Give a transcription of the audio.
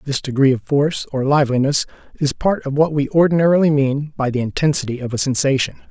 This degree of force or liveliness is part of what we ordinarily mean by the intensity of a sensation.